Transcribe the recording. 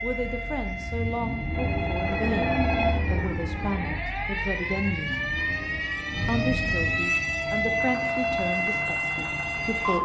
Were they the friends so long hoped for in vain, or were the Spaniards the dreaded enemies? Found his trophy, and the French returned disgusted to Fort